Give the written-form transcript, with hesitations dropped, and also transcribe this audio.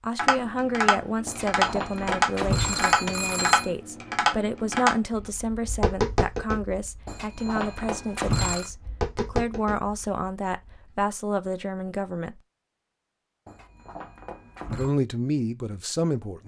Austria-Hungary at once severed diplomatic relations with the United States, but it was not until December 7th that Congress, acting on the President's advice, declared war also on that vassal of the German government. Not only to me, but of some importance,